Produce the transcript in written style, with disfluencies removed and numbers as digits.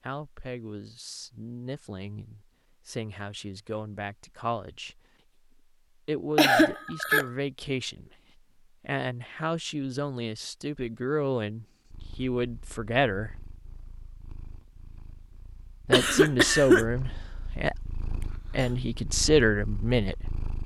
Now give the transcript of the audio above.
How Peg was sniffling and saying how she was going back to college. It was the Easter vacation, and how she was only a stupid girl and he would forget her. That seemed to sober him, and he considered a minute.